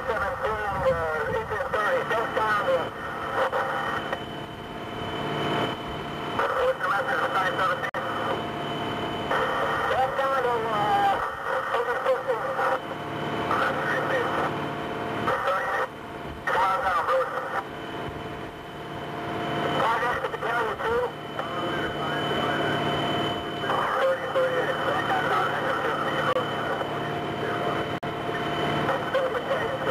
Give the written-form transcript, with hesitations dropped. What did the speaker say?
(no speech)